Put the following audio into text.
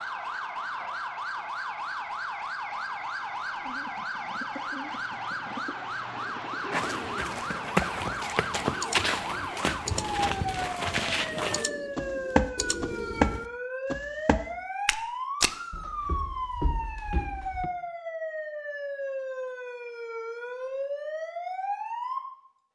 (no speech)